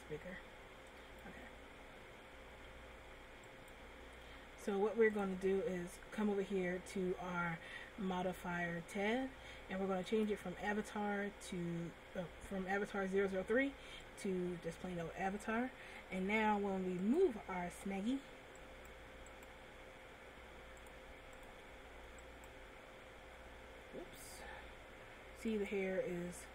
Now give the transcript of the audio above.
Speaker. Okay. So what we're going to do is come over here to our modifier tab, and we're going to change it from avatar to from avatar 003 to just plain old avatar. And now when we move our Snaggy, see, the hair is